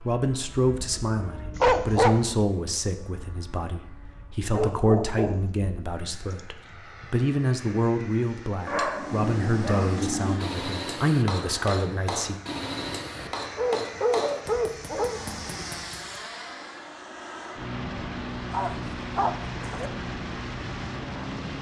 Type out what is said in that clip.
Robin strove to smile at him, but his own soul was sick within his body. He felt the cord tighten again about his throat. But even as the world reeled black, Robin heard dully the sound of the gate. "I know the Scarlet Knight's secret."